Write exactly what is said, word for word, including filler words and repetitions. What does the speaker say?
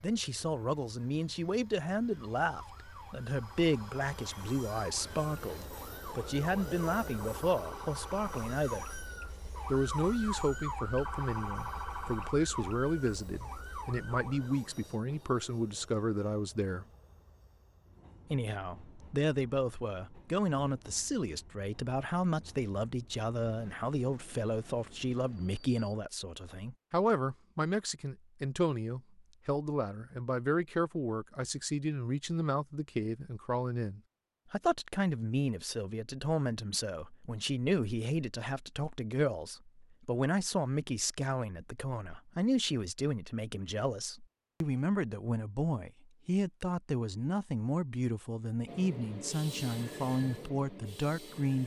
Then she saw Ruggles and me, and she waved her hand and laughed, and her big blackish blue eyes sparkled. But she hadn't been laughing before, or sparkling either. There was no use hoping for help from anyone, for the place was rarely visited, and it might be weeks before any person would discover that I was there. Anyhow, there they both were, going on at the silliest rate about how much they loved each other and how the old fellow thought she loved Mickey and all that sort of thing. However, my Mexican, Antonio, held the ladder, and by very careful work I succeeded in reaching the mouth of the cave and crawling in. I thought it kind of mean of Sylvia to torment him so, when she knew he hated to have to talk to girls. But when I saw Mickey scowling at the corner, I knew she was doing it to make him jealous. He remembered that when a boy, he had thought there was nothing more beautiful than the evening sunshine falling athwart the dark green